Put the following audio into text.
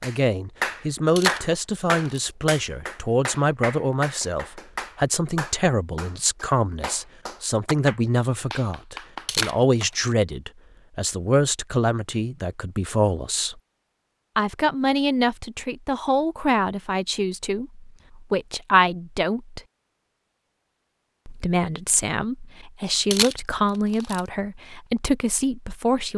Again, his mode of testifying displeasure towards my brother or myself had something terrible in its calmness, something that we never forgot, and always dreaded, as the worst calamity that could befall us. "I've got money enough to treat the whole crowd if I choose to, which I don't," demanded Sam, as she looked calmly about her and took a seat before she